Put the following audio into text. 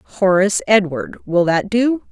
Horace Edward. Will that do?